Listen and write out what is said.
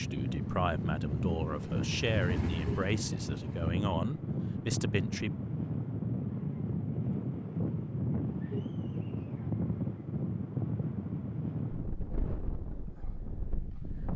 to deprive Madame Dor of her share in the embraces that are going on. Mr. Bintry